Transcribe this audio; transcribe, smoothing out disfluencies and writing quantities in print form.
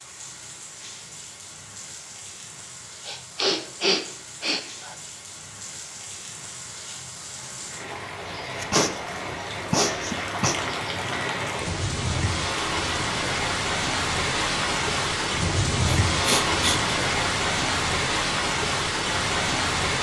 (no speech)